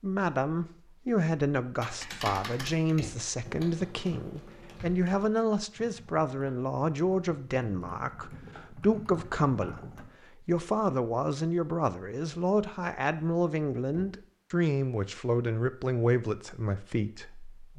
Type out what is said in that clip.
Madam, you had an august father, James II, the king, and you have an illustrious brother-in-law, George of Denmark, Duke of Cumberland. Your father was, and your brother is, Lord High Admiral of England. Stream which flowed in rippling wavelets at my feet